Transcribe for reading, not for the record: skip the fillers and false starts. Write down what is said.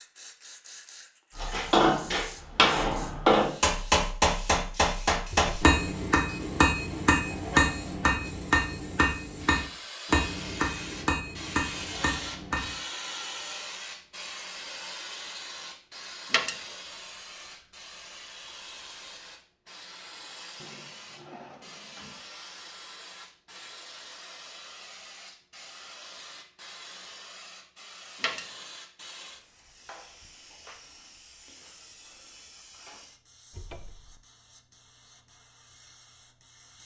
(no speech)